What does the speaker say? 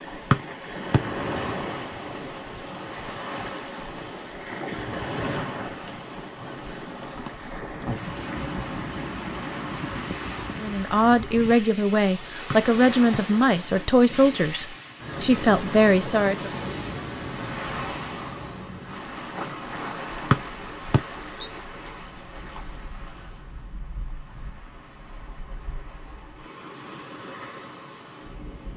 In an odd, irregular way, like a regiment of mice or toy soldiers. She felt very sorry for them.